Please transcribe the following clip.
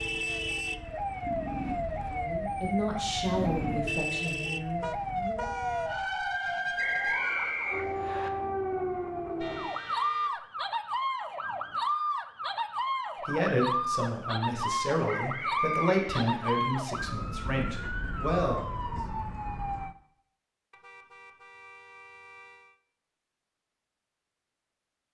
and not shallow in the reflection of the mirror. He added, somewhat unnecessarily, that the late tenant owed him 6 months' rent. Well,